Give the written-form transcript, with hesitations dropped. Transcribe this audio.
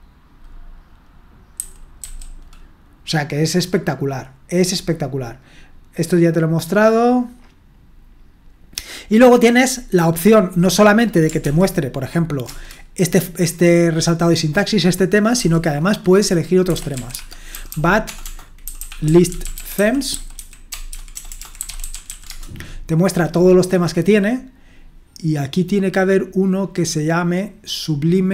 O sea que es espectacular, es espectacular. Esto ya te lo he mostrado. Y luego tienes la opción no solamente de que te muestre, por ejemplo, este resaltado de sintaxis, este tema, sino que además puedes elegir otros temas. But list themes. Te muestra todos los temas que tiene. Y aquí tiene que haber uno que se llame Sublime